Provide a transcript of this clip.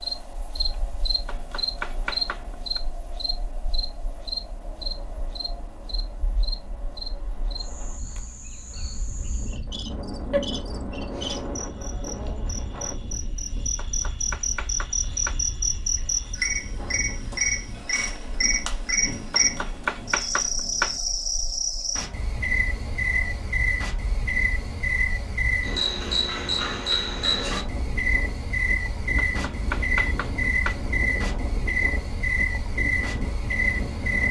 (no speech)